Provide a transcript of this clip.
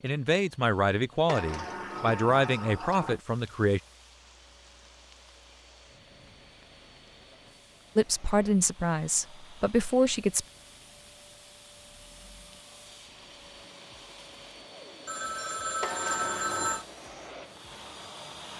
It invades my right of equality by deriving a profit from the creation. Lips parted in surprise, but before she could speak,